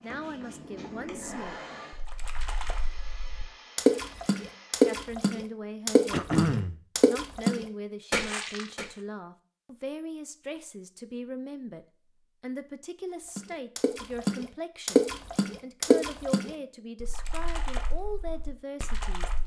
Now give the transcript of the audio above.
Now I must give one smack. Catherine turned away her head, not knowing whether she might venture to laugh. Various dresses to be remembered, and the particular state of your complexion and curl of your hair to be described in all their diversities